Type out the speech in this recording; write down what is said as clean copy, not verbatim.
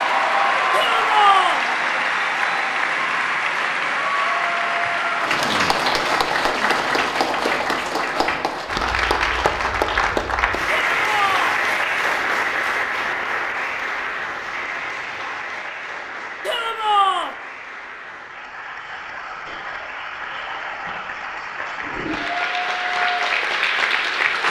(no speech)